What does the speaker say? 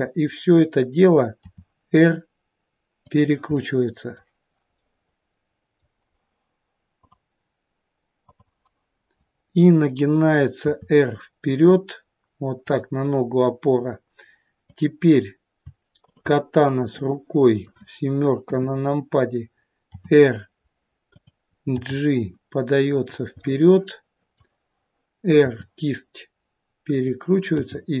И все это дело R перекручивается. И нагинается R вперед. Вот так на ногу опора. Теперь катана с рукой. Семерка на нампаде. R, G подается вперед. R, кисть перекручивается. И